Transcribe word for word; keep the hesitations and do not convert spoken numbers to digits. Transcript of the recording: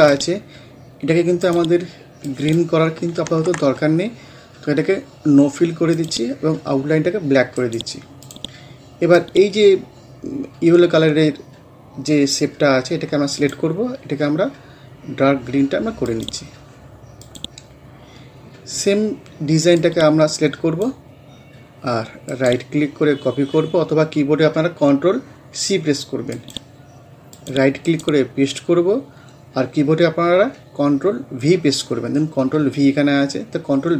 আছে এটাকে কিন্তু আমাদের গ্রিন করার কিন্তু আপাতত দরকার নেই। তো এটাকে নো ফিল করে দিচ্ছি এবং আউটলাইনটাকে ব্ল্যাক করে দিচ্ছি। এবার এই যে ইয়েলো কালারের যে শেপটা আছে এটাকে আমরা সিলেক্ট করব, এটাকে আমরা ডার্ক গ্রিনটা আমরা করে নিচ্ছি। সেম ডিজাইনটাকে আমরা সিলেক্ট করব আর রাইট ক্লিক করে কপি করব, অথবা কিবোর্ডে আপনারা কন্ট্রোল সি প্রেস করবেন। রাইট ক্লিক করে পেস্ট করব আর কিবোর্ডে আপনারা কন্ট্রোল ভি প্রেস করবেন। দেন কন্ট্রোল ভি এখানে আছে, তো কন্ট্রোল